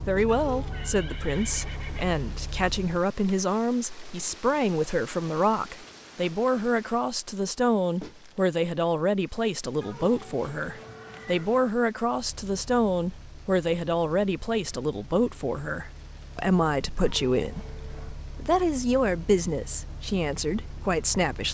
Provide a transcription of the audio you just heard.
"Very well," said the Prince, and catching her up in his arms he sprang with her from the rock. They bore her across to the stone, where they had already placed a little boat for her. "Am I to put you in?" "That is your business," she answered, quite snappishly.